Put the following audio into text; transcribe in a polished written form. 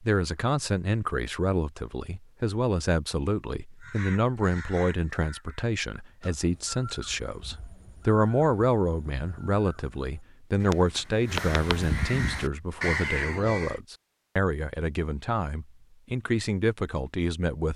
There is a constant increase relatively, as well as absolutely, in the number employed in transportation, as each census shows. There are more railroad men, relatively, than there were stage drivers and teamsters before the day of railroads. Area at a given time, increasing difficulty is met with